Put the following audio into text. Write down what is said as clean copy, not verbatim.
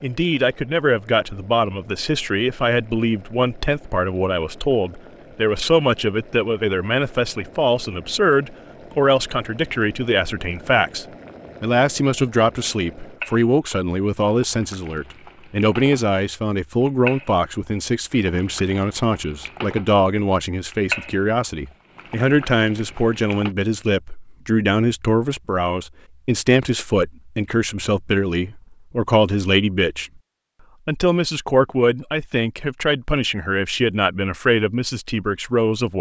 Indeed, I could never have got to the bottom of this history if I had believed 1/10 part of what I was told. There was so much of it that was either manifestly false and absurd, or else contradictory to the ascertained facts. At last he must have dropped asleep, for he woke suddenly with all his senses alert, and opening his eyes found a full-grown fox within 6 feet of him sitting on its haunches, like a dog, and watching his face with curiosity. 100 times this poor gentleman bit his lip, drew down his torvous brows, and stamped his foot, and cursed himself bitterly, or called his lady bitch, until Mrs. Cork would, I think, have tried punishing her if she had not been afraid of Mrs. T-Birk's rows of